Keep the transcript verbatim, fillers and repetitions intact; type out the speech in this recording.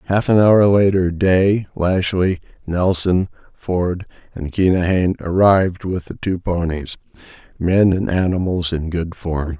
Half an hour later, Day, Lashley, Nelson, Ford, and Kenahan arrived with the two ponies, men and animals in good form.